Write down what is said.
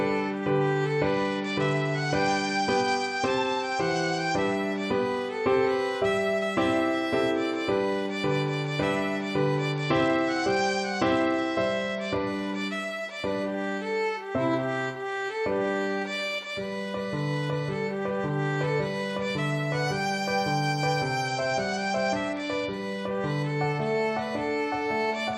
(no speech)